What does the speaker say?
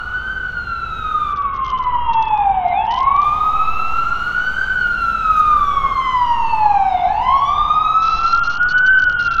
(no speech)